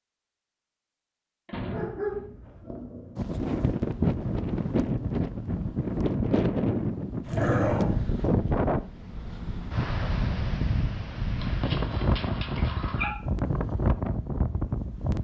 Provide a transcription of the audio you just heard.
(no speech)